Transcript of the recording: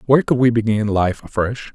Where could we begin life afresh?